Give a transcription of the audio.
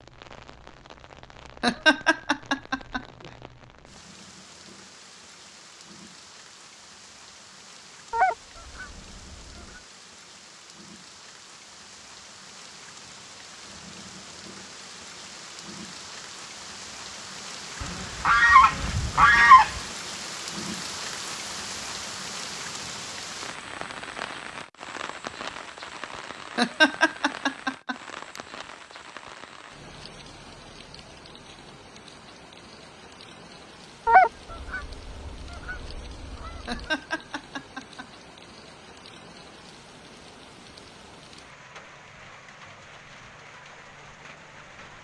(no speech)